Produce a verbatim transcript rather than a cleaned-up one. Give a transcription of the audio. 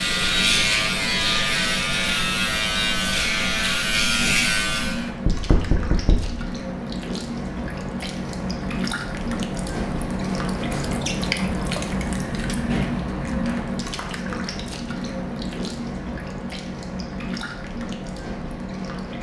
(no speech)